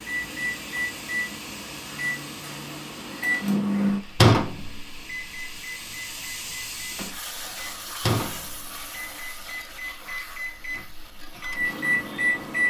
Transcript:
(no speech)